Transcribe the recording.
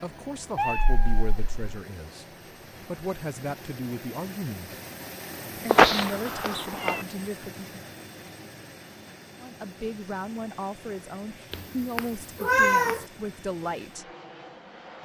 Of course the heart will be where the treasure is. But what has that to do with the argument? And Miller tasted hot ginger cookie. A big round one all for his own. He almost danced with delight.